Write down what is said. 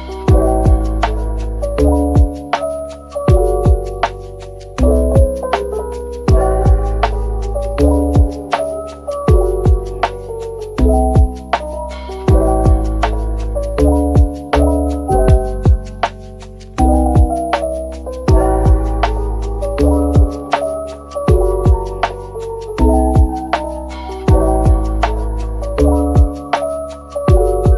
(no speech)